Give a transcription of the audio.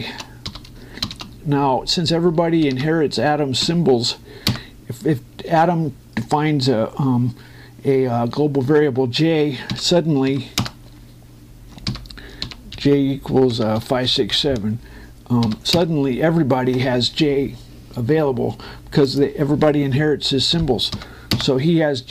Now, since everybody inherits Adam's symbols, if Adam defines a global variable j, suddenly j equals 567. Suddenly everybody has j available because everybody inherits his symbols. So he has